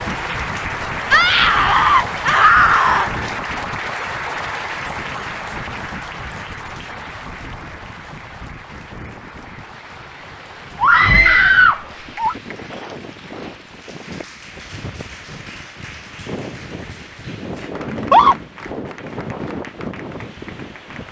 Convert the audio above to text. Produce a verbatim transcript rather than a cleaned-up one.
(no speech)